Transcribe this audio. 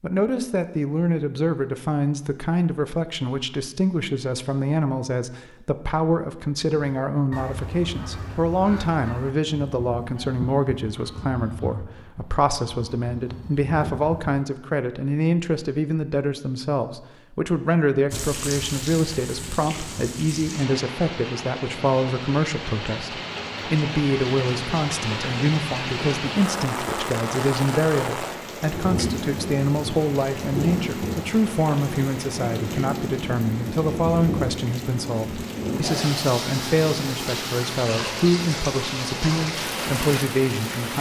But notice that the learned observer defines the kind of reflection which distinguishes us from the animals as the power of considering our own modifications. For a long time, a revision of the law concerning mortgages was clamored for. A process was demanded in behalf of all kinds of credit and in the interest of even the debtors themselves, which would render the expropriation of real estate as prompt, as easy, and as effective as that which follows a commercial protest. In the bee, the will is constant and uniform because the instinct which guides it is invariable, and constitutes the animal's whole life and nature. The true form of human society cannot be determined until the following question has been solved. Places himself and fails in respect for his fellows, who, in publishing his opinion, employs evasion from